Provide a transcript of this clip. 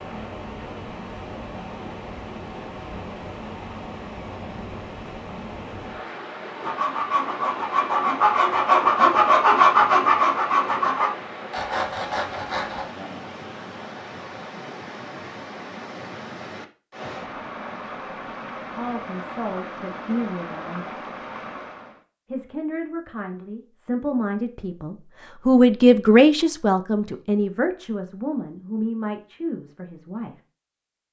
All consoled but few were there. His kindred were kindly, simple-minded people, who would give gracious welcome to any virtuous woman whom he might choose for his wife.